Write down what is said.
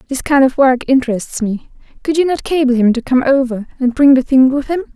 This kind of work interests me. Could you not cable him to come over and bring the thing with him?